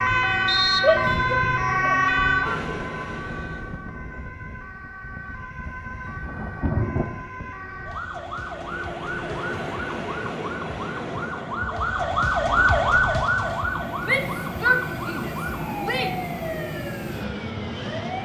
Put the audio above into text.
(no speech)